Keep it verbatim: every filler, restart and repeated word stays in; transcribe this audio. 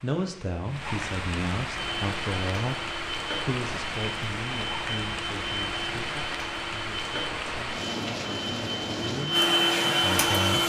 "Knowest thou," he suddenly asked, after a while, "who is this great man of whom Sir James speaketh?